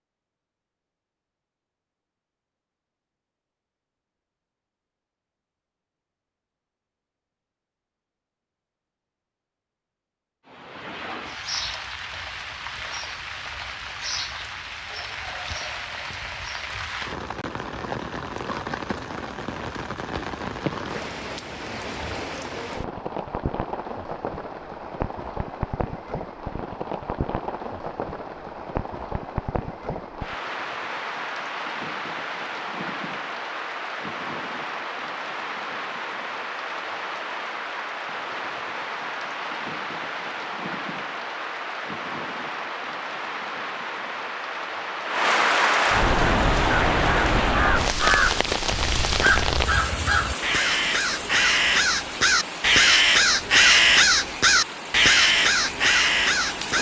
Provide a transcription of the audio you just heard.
(no speech)